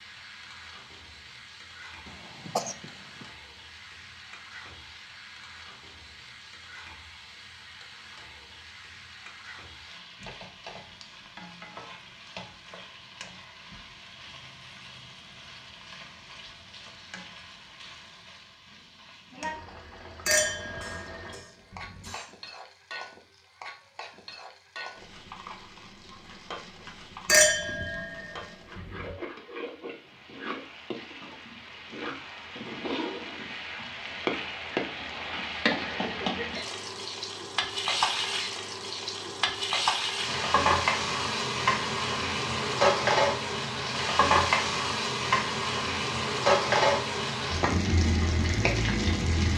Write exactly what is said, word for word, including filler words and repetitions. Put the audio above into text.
(no speech)